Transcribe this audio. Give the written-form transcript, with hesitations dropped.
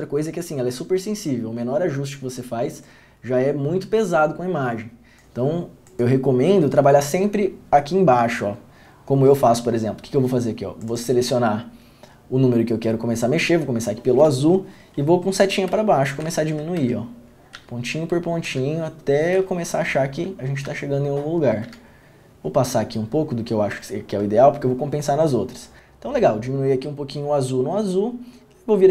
Outra coisa é que assim, ela é super sensível, o menor ajuste que você faz já é muito pesado com a imagem. Então, eu recomendo trabalhar sempre aqui embaixo, ó. Como eu faço, por exemplo. O que eu vou fazer aqui, ó? Vou selecionar o número que eu quero começar a mexer, vou começar aqui pelo azul e vou com setinha para baixo, começar a diminuir, ó. Pontinho por pontinho, até eu começar a achar que a gente está chegando em algum lugar. Vou passar aqui um pouco do que eu acho que é o ideal, porque eu vou compensar nas outras. Então, legal, diminuir aqui um pouquinho o azul no azul, vou vir